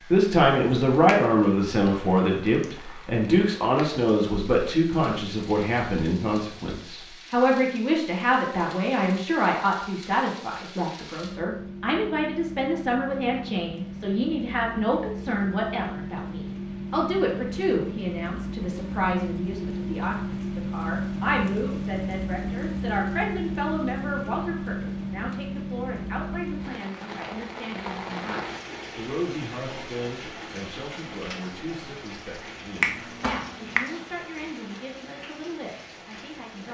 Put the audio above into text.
This time it was the right arm of the semaphore that dipped, and Duke's honest nose was but too conscious of what happened in consequence. "However you wish to have it that way, I am sure I ought to be satisfied," laughed the grocer. "I'm invited to spend the summer with Aunt Jane, so you need have no concern whatever about me." "I'll do it for two," he announced, to the surprise and amusement of the occupants of the car. "I move," said Ned Rector, "that our friend and fellow member, Walter Perkins, now take the floor and outline the plan which I understand he has in mind." The rosy hearth bench and sheltered rug were too circumspect for Jean. "Now, if you will start your engine and give me just a little lift, I think I can go."